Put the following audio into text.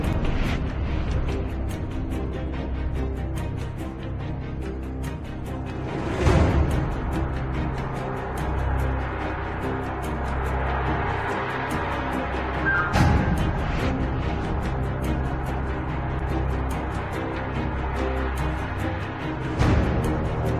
(no speech)